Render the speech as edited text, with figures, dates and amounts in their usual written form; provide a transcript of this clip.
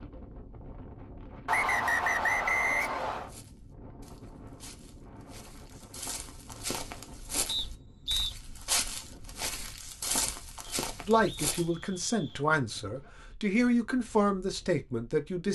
I'd like, if you will consent to answer, to hear you confirm the statement that you